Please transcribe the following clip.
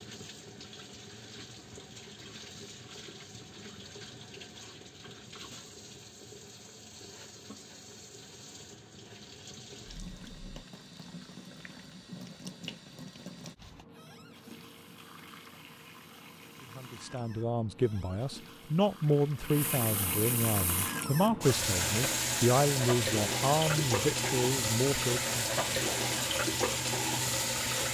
Standard arms given by us, not more than 3,000 were in the island. The Marquis told me the island needs like arms, victuals, mortars.